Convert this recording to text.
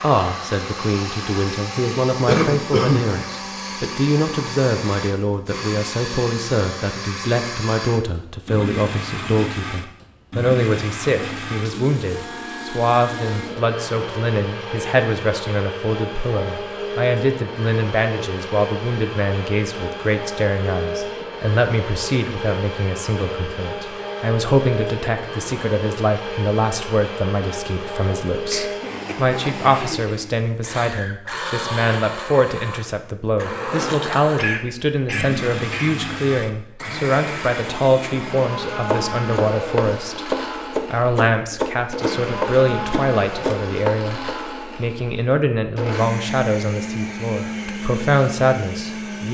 "Ah," said the queen to De Winter, "he is one of my faithful adherents. But do you not observe, my dear lord, that we are so poorly served that it is left to my daughter to fill the office of doorkeeper?" Not only was he sick, he was wounded. Swathed in blood-soaked linen, his head was resting on a folded pillow. I undid the linen bandages while the wounded man gazed with great staring eyes, and let me proceed without making a single complaint. I was hoping to detect the secret of his life in the last words that might escape from his lips. My chief officer was standing beside him. This man leapt forward to intercept the blow. This locality, we stood in the center of a huge clearing, surrounded by the tall tree forms of this underwater forest. Our lamps cast a sort of brilliant twilight over the area, making inordinately long shadows on the sea floor. Profound sadness,